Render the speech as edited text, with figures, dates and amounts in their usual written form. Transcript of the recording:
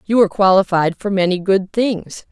You are qualified for many good things.